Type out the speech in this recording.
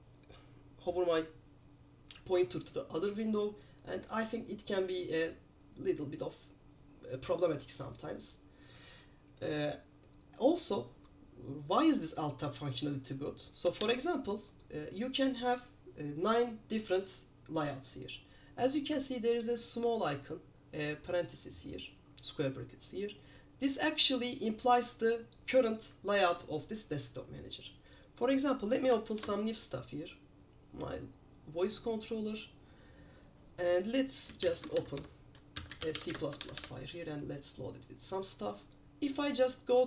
hover my pointer to the other window, and I think it can be a little bit of problematic sometimes. Also, why is this Alt Tab functionality good? So for example, you can have 9 different layouts here. As you can see, there is a small icon, parentheses here, square brackets here. This actually implies the current layout of this desktop manager. For example, let me open some new stuff here, my voice controller, and let's just open a C++ file here and let's load it with some stuff. If I just go